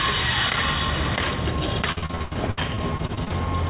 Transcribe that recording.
(no speech)